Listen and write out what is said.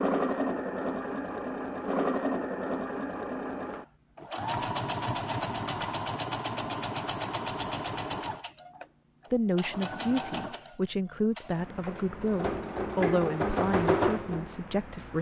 The notion of duty, which includes that of a goodwill, although implying certain subjective